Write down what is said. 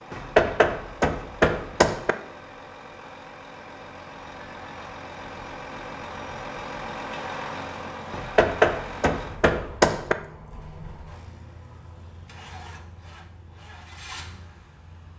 (no speech)